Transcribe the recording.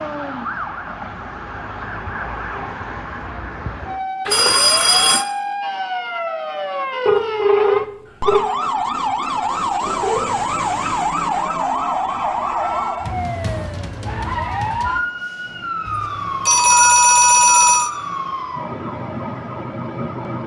(no speech)